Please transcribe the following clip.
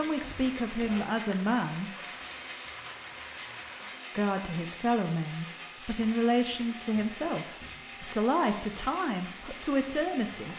When we speak of him as a man, regard to his fellow men, but in relation to himself, to life, to time, to eternity,